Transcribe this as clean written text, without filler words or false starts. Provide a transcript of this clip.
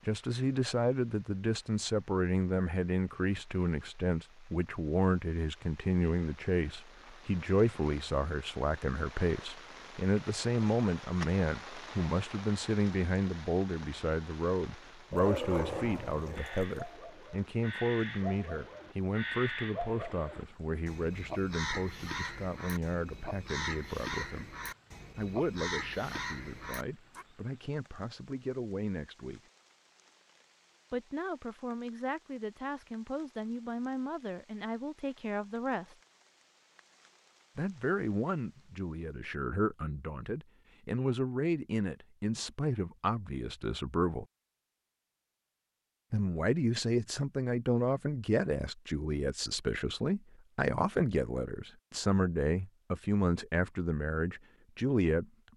just as he decided that the distance separating them had increased to an extent which warranted his continuing the chase, he joyfully saw her slacken her pace, and at the same moment a man, who must have been sitting behind the boulder beside the road, rose to his feet out of the heather, and came forward to meet her. He went first to the post office, where he registered and posted to Scotland Yard a packet he had brought with him. "I would, like a shot," he replied, "but I can't possibly get away next week." "But now perform exactly the task imposed on you by my mother, and I will take care of the rest." "That very one," Juliet assured her, undaunted, and was arrayed in it, in spite of obvious disapproval. "Then why do you say it's something I don't often get?" asked Juliet suspiciously. "I often get letters." Summer day, a few months after the marriage, Juliet,